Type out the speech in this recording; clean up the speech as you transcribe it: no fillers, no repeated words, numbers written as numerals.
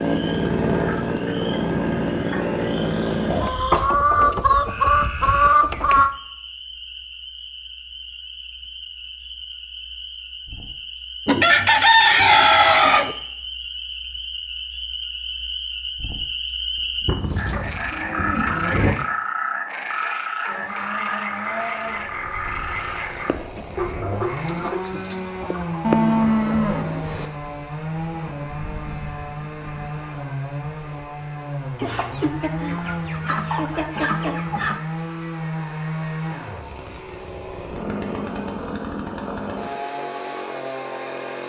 (no speech)